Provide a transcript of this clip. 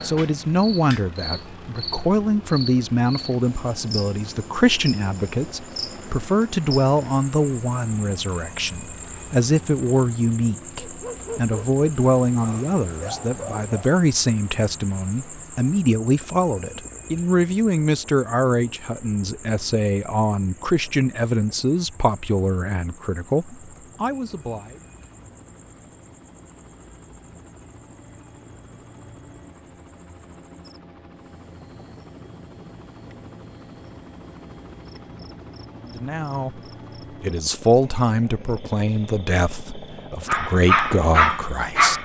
So it is no wonder that, recoiling from these manifold impossibilities, the Christian advocates prefer to dwell on the one resurrection, as if it were unique, and avoid dwelling on the others that, by the very same testimony, immediately followed it. In reviewing Mr. R.H. Hutton's essay on Christian Evidences, Popular and Critical, I was obliged now it is full time to proclaim the death of the great God Christ.